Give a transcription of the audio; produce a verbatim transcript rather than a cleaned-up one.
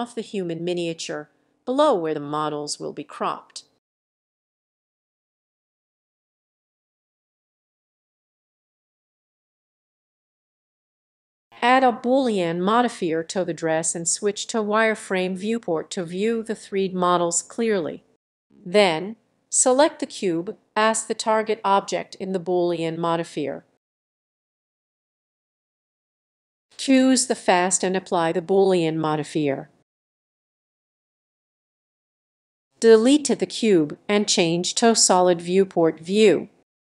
off the human miniature below where the models will be cropped. Add a Boolean modifier to the dress and switch to wireframe viewport to view the three models clearly. Then, select the cube as the target object in the Boolean modifier. Choose the fast and apply the Boolean modifier. Delete the cube and change to solid viewport view.